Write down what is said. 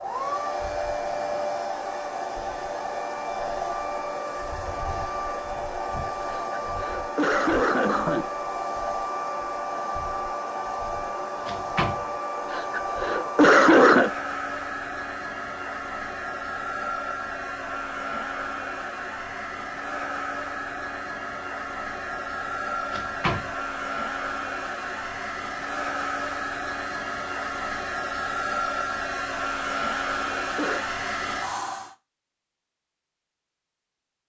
(no speech)